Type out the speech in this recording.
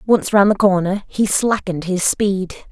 Once round the corner, he slackened his speed.